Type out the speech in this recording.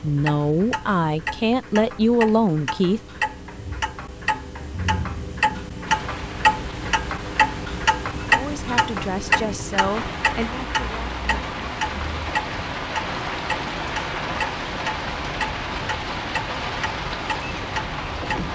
No, I can't let you alone, Keith. I always have to dress just so, and have to walk in the